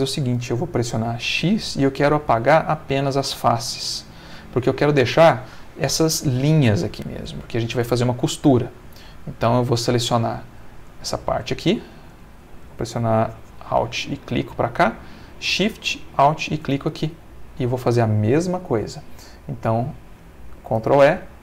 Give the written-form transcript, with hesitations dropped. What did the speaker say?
É o seguinte, eu vou pressionar X e eu quero apagar apenas as faces, porque eu quero deixar essas linhas aqui mesmo, porque a gente vai fazer uma costura. Então eu vou selecionar essa parte aqui, vou pressionar Alt e clico para cá, Shift, Alt e clico aqui, e vou fazer a mesma coisa. Então, Ctrl E,